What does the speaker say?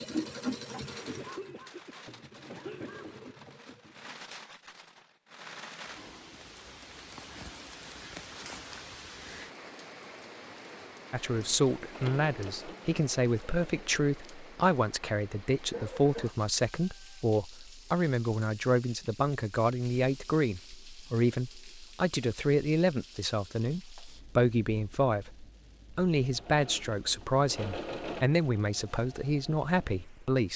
Matter of salt and ladders, he can say with perfect truth, "I once carried the ditch at the 4th with my 2nd, or I remember when I drove into the bunker guarding the 8th green, or even I did a 3 at the 11th this afternoon, bogey being 5. Only his bad strokes surprise him, and then we may suppose that he is not happy, at least.